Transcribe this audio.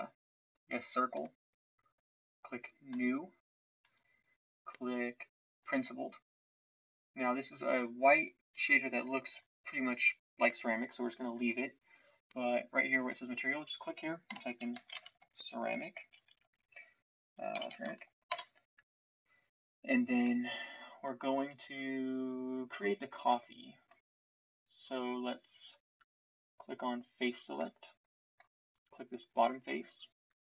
a circle, click New, click Principled. Now this is a white shader that looks pretty much like ceramic, so we're just going to leave it. But right here where it says material, just click here, type in ceramic. And then we're going to create the coffee. So let's click on face select, click this bottom face,